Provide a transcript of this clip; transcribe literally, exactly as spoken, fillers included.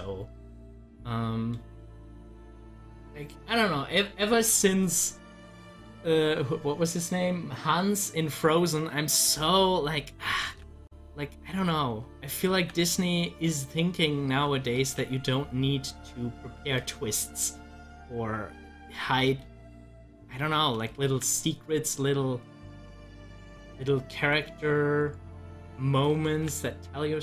So, um, like, I don't know, ev ever since, uh, what was his name? Hans in Frozen, I'm so, like, ah, like, I don't know. I feel like Disney is thinking nowadays that you don't need to prepare twists or hide, I don't know, like little secrets, little, little character moments that tell you